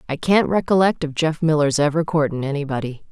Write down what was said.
I can't recollect of Jeff Miller's ever courtin' anybody.